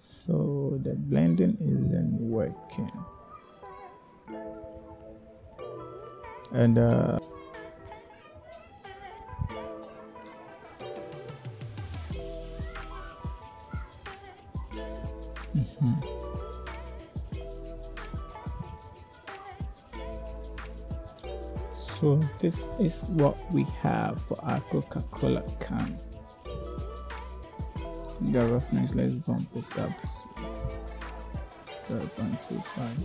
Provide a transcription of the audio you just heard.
So the blending isn't working, and so this is what we have for our Coca-Cola can. The reference, let's bump it up to 0.25.